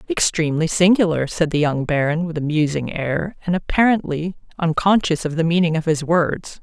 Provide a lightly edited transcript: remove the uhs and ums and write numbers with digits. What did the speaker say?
"Extremely singular," said the young Baron with a musing air, and apparently unconscious of the meaning of his words.